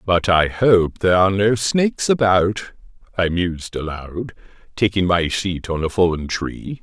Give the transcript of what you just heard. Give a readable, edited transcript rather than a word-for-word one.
"But I hope there are no snakes about," I mused aloud, taking my seat on a fallen tree.